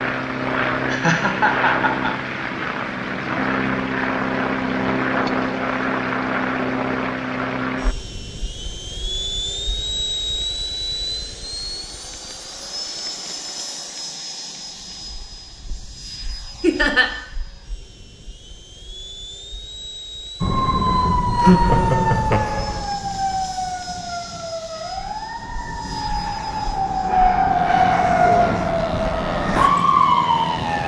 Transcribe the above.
(no speech)